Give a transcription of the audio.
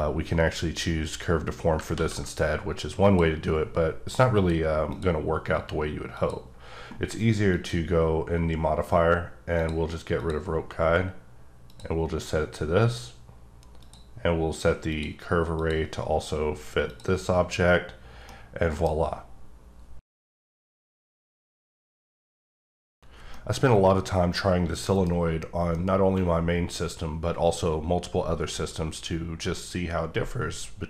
we can actually choose curve deform for this instead, which is one way to do it, but it's not really going to work out the way you would hope. It's easier to go in the modifier, and we'll just get rid of rope guide, and we'll just set it to this, and we'll set the curve array to also fit this object, and voila. I spent a lot of time trying the solenoid on not only my main system, but also multiple other systems to just see how it differs